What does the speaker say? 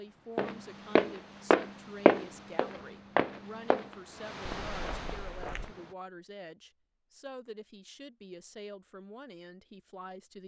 forms a kind of subterraneous gallery, running for several yards parallel to the water's edge, so that if he should be assailed from one end, he flies to the